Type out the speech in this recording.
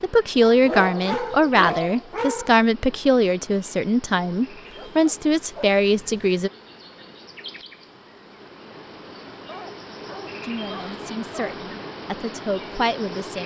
The peculiar garment, or rather, this garment peculiar to a certain time, runs through its various degrees of women seems certain that the toe quite would the same